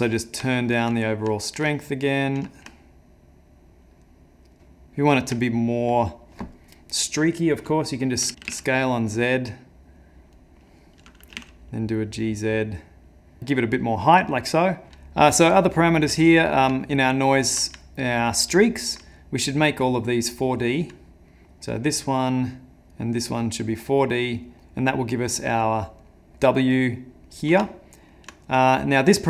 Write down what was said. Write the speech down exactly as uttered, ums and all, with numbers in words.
So just turn down the overall strength again. If you want it to be more streaky, of course, you can just scale on Z, then do a G Z. Give it a bit more height, like so. Uh, so other parameters here um, in our noise, our streaks, we should make all of these four D. So this one and this one should be four D, and that will give us our W here. Uh, now this